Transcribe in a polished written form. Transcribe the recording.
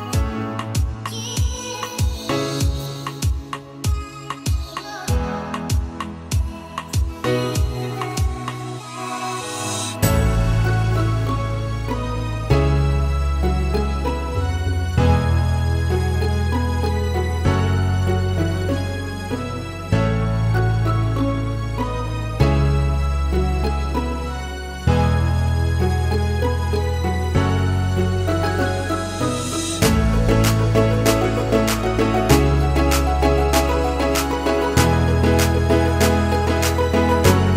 (no speech)